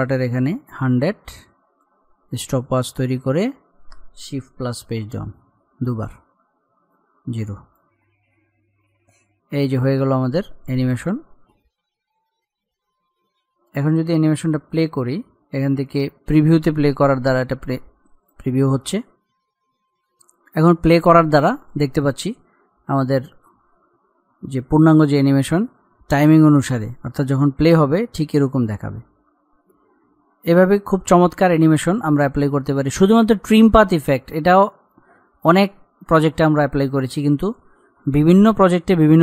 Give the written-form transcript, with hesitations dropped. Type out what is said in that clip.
পার্টের এখানে 100 stop watch তৈরি করে শিফট প্লাস পেজ ডাউন দুবার 0। এই যে হয়ে গেল আমাদের অ্যানিমেশন। এখন যদি অ্যানিমেশনটা প্লে করি, এখান থেকে প্রিভিউতে প্লে করার দ্বারা এটা প্রিভিউ হচ্ছে। এখন প্লে করার দ্বারা দেখতে পাচ্ছি আমাদের যে পূর্ণাঙ্গ যে অ্যানিমেশন টাইমিং অনুসারে, অর্থাৎ যখন প্লে হবে ঠিক এরকম দেখাবে। এভাবে খুব চমৎকার অ্যানিমেশন আমরা অ্যাপ্লাই করতে পারি। শুধুমাত্র ট্রিম পাথ ইফেক্ট, এটাও অনেক প্রজেক্টে আমরা অ্যাপ্লাই করেছি, কিন্তু বিভিন্ন প্রজেক্টে বিভিন্ন